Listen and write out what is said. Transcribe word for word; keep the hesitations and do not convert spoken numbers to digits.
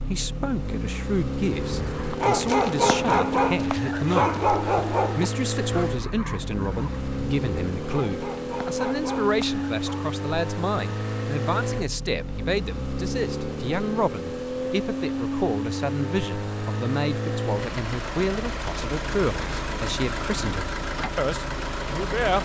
He spoke at a shrewd guess, and saw that his shaft had hit the mark. Mistress Fitzwalter's interest in Robin, given him the clue. A sudden inspiration flashed across the lad's mind, and advancing a step, he bade them desist. To young Robin, epithet recalled a sudden vision of the maid Fitzwalter and her queer little toss of her curls, as she had christened him. "First, you bear